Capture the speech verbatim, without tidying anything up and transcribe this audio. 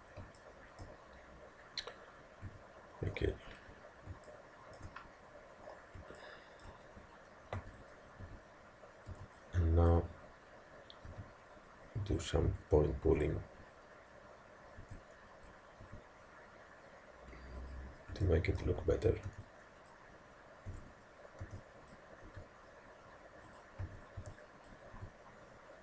Ok. And now do some point pooling to make it look better.